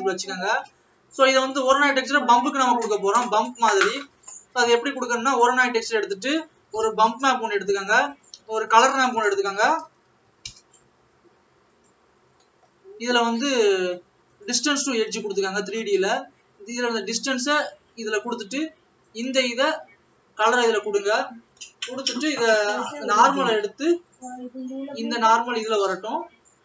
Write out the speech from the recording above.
வச்சுக்கோங்க. ஸோ இதை வந்து ஓரோனாய்ட் டெக்ஸ்டர் பம்புக்கு நம்ம கொடுக்க போகிறோம், பம்ப் மாதிரி. ஸோ அது எப்படி கொடுக்கணும்னா ஓரோனாய்ட் டெக்ஸ்டர் எடுத்துட்டு ஒரு பம்ப் மேப் ஒன்று எடுத்துக்கோங்க, ஒரு கலர் மேப் ஒன்று எடுத்துக்கோங்க. இதில் வந்து டிஸ்டன்ஸ் டு எட்ஜ் கொடுத்துக்காங்க 3Dயில். இதில் வந்து டிஸ்டன்ஸை இதில் கொடுத்துட்டு இந்த இதை கலரை இதில் கொடுங்க. கொடுத்துட்டு இதை நார்மலை எடுத்து இந்த நார்மல் இதில் வரட்டும்.